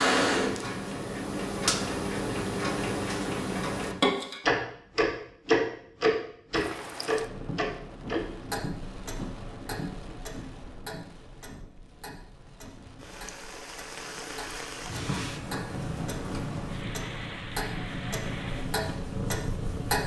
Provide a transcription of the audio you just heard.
(no speech)